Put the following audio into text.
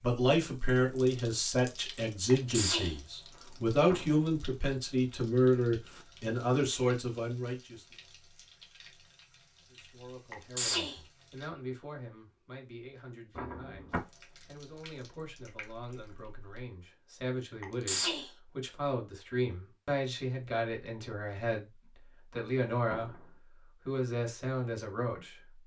But life apparently has such exigencies. Without human propensity to murder and other sorts of unrighteousness, historical heroism. The mountain before him might be 800 feet high, and was only a portion of a long, unbroken range, savagely wooded, which followed the stream. Besides, she had got it into her head that Leonora, who was as sound as a roach,